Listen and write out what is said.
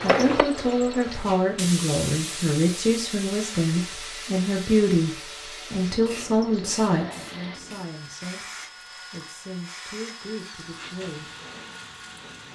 Let her go tell of her power and glory, her riches, her wisdom, and her beauty, until some would sigh and say, it seems too good to be true.